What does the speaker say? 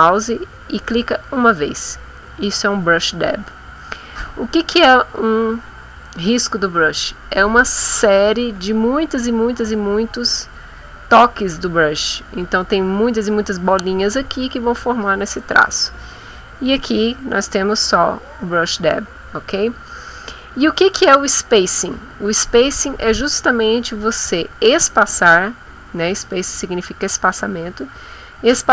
mouse e clica uma vez. Isso é um brush dab. O que é um risco do brush? É uma série de muitos toques do brush. Então tem muitas e muitas bolinhas aqui que vão formar nesse traço. E aqui nós temos só o brush dab, ok? E o que é o spacing? O spacing é justamente você espaçar, né? Spacing significa espaçamento.